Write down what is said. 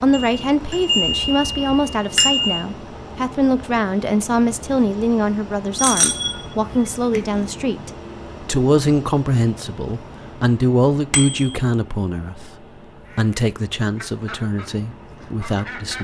On the right-hand pavement. She must be almost out of sight now. Catherine looked round and saw Miss Tilney leaning on her brother's arm, walking slowly down the street. To us incomprehensible, and do all the good you can upon earth, and take the chance of eternity without dismay.